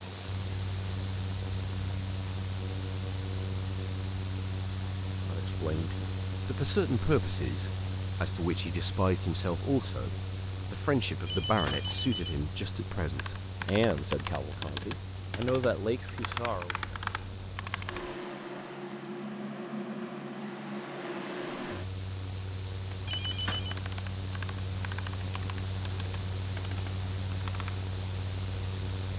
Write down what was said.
I explained, but for certain purposes, as to which he despised himself also, the friendship of the baronet suited him just at present. And, said Cavalcanti, I know that Lake Fusaro...